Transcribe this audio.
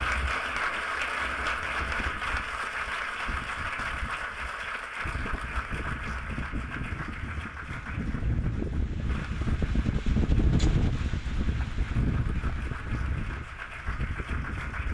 (no speech)